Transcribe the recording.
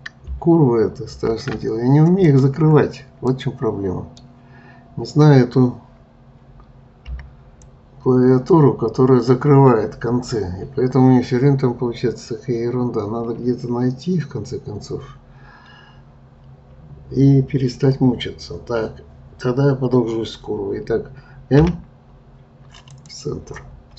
Курва это страшное дело. Я не умею их закрывать. Вот в чем проблема. Не знаю эту клавиатуру, которая закрывает концы. И поэтому мне все время там получается такая ерунда. Надо где-то найти, в конце концов. И перестать мучиться. Так, тогда я продолжу с курвой. Итак, М в центр.